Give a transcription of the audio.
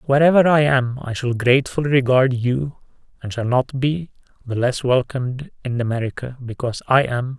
Wherever I am, I shall gratefully regard you, and shall not be the less welcomed in America, because I am